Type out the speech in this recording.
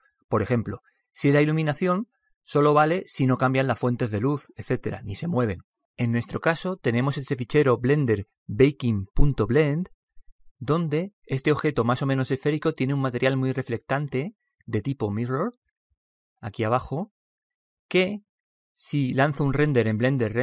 Por ejemplo, si la iluminación solo vale si no cambian las fuentes de luz, etc., ni se mueven. En nuestro caso tenemos este fichero Blender Baking.blend, donde este objeto más o menos esférico tiene un material muy reflectante de tipo mirror, aquí abajo, que si lanzo un render en Blender